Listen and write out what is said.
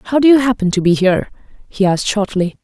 "How do you happen to be here?" he asked shortly.